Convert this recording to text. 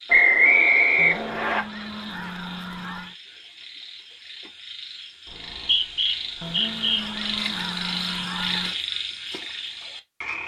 (no speech)